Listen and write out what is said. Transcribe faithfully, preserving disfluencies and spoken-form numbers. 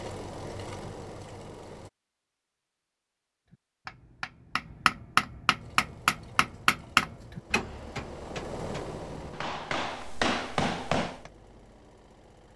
(no speech)